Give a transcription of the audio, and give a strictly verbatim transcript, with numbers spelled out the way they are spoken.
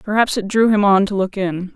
Perhaps it drew him on to look in.